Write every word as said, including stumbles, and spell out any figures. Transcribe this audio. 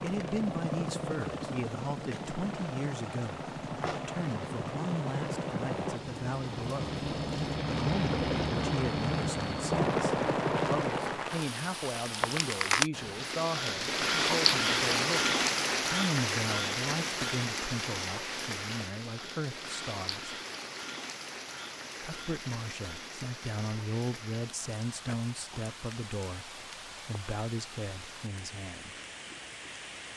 It had been by these firs he had halted twenty years ago, turning for one last glance at the valley below, a moment which he had never seen since. Buggles, hanging halfway out of the window as usual, saw her and told him to go look. Down in the valley, the lights began to twinkle out here and there like earth stars. Cuthbert Marshall sat down on the old red sandstone step of the door and bowed his head in his hand.